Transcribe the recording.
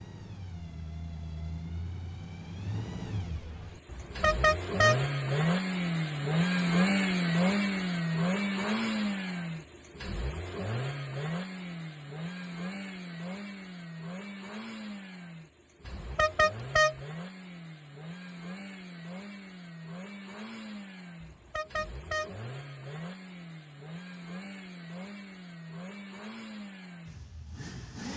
(no speech)